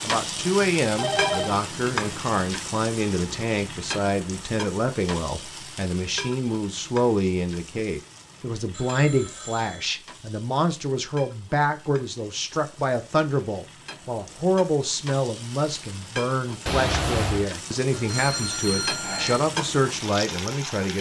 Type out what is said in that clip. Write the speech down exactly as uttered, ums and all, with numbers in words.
About two A M, the doctor and Carnes climbed into the tank beside Lieutenant Leffingwell, and the machine moved slowly into the cave. There was a blinding flash, and the monster was hurled backward as though struck by a thunderbolt, while a horrible smell of musk and burned flesh filled the air. If anything happens to it, shut off the searchlight and let me try to get